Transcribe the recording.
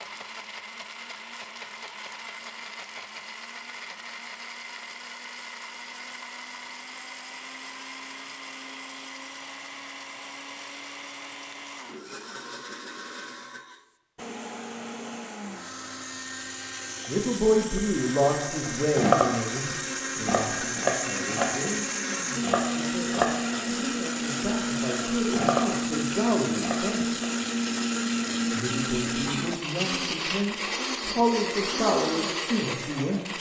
Little Boy Blue lost his way in a devouring thirst. Little Boy Blue looked round his head, followed the flower as soon as he went.